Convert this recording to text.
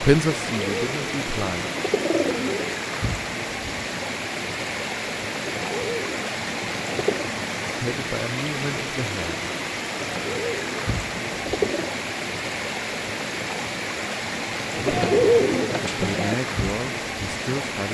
Pensativo, decline. Headed by a movement of the head. The neck roll is still